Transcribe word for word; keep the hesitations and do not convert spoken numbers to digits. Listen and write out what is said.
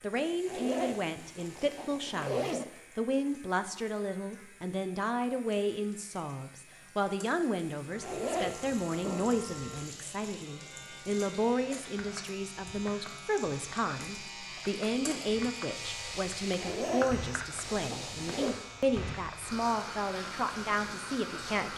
The rain came and went in fitful showers. The wind blustered a little and then died away in sobs, while the young Wendovers spent their morning noisily and excitedly, in laborious industries of the most frivolous kind, the end and aim of which was to make a gorgeous display in the ink. Pity to that small feller trotting down to see if he can't